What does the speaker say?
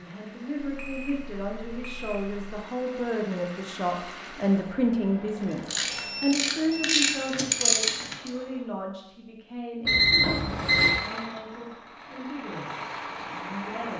had deliberately lifted onto his shoulders the whole burden of the shop and the printing business, and as soon as he felt his weight securely lodged, he became exceedingly animated and vigorous, and gathered